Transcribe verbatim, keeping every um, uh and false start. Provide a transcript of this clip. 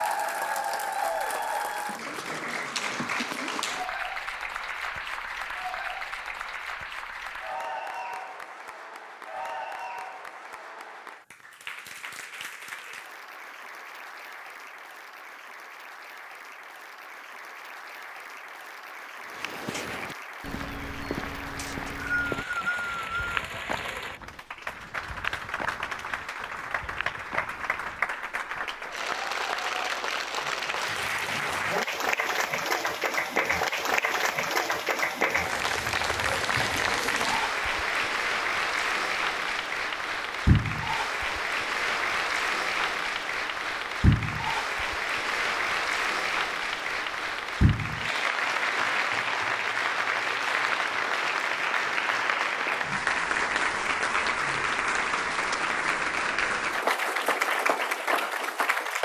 (no speech)